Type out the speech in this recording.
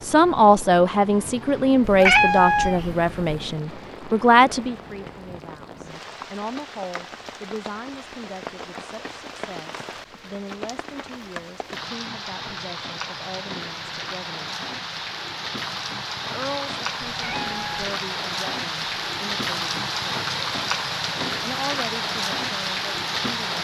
Some also, having secretly embraced the doctrine of the Reformation, were glad to be free from their vows, and on the whole, the design was conducted with such success that in less than 2 years the king had got possession of all the monastic revenues. Earls of Huntingdon, Derby, and Rutland imitated this policy, and already to have shown that the kingdom